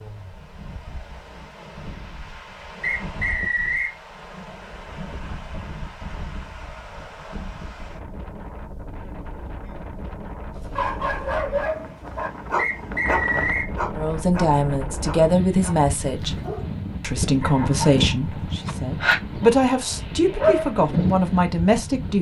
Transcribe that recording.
Pearls and diamonds, together with his message. Interesting conversation, she said. But I have stupidly forgotten one of my domestic duties.